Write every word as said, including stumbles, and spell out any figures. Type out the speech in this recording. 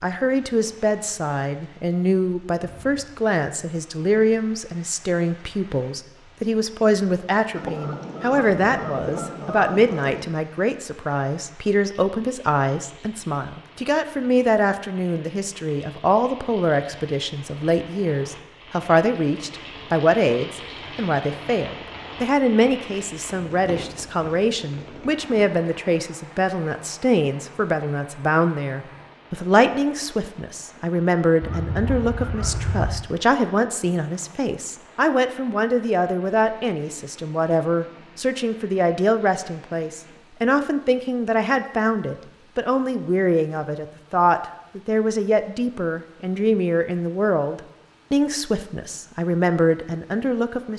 I hurried to his bedside and knew by the first glance at his deliriums and his staring pupils that he was poisoned with atropine. However that was, about midnight, to my great surprise, Peters opened his eyes and smiled. He got from me that afternoon the history of all the polar expeditions of late years, how far they reached, by what aids, and why they failed. They had in many cases some reddish discoloration, which may have been the traces of betel nut stains, for betel nuts abound there. With lightning swiftness, I remembered an underlook of mistrust which I had once seen on his face. I went from one to the other without any system whatever, searching for the ideal resting place, and often thinking that I had found it, but only wearying of it at the thought that there was a yet deeper and dreamier in the world. Lightning swiftness, I remembered an underlook of mistrust.